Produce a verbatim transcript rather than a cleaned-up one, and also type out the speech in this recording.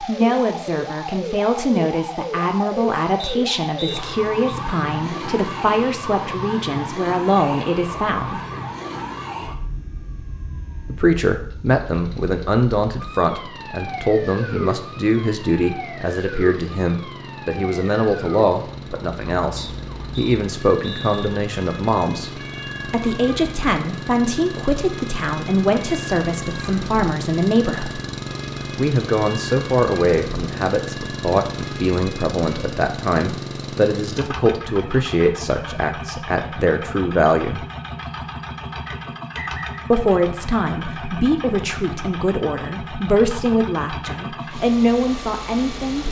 No observer can fail to notice the admirable adaptation of this curious pine to the fire-swept regions where alone it is found. The preacher met them with an undaunted front and told them he must do his duty as it appeared to him, that he was amenable to law, but nothing else. He even spoke in condemnation of mobs. At the age of ten, Fantine quitted the town and went to service with some farmers in the neighborhood. We have gone so far away from the habits of thought and feeling prevalent at that time that it is difficult to appreciate such acts at their true value. Before its time, beat a retreat in good order, bursting with laughter, and no one saw anything